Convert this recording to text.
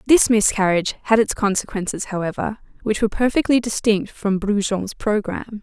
This miscarriage had its consequences, however, which were perfectly distinct from Brujon's program.